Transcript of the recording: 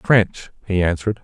"French," he answered.